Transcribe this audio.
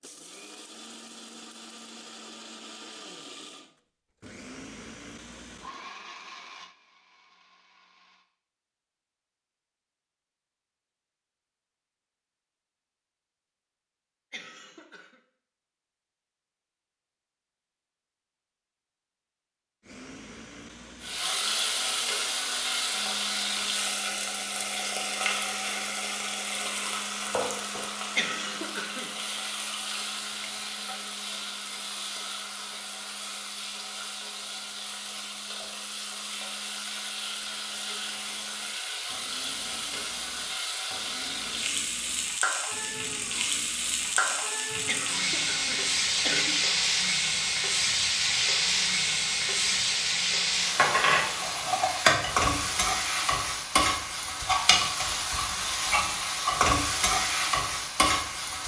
(no speech)